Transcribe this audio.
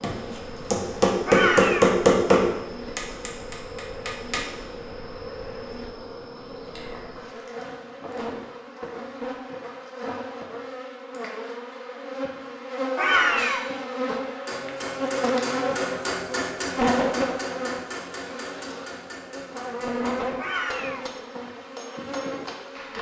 (no speech)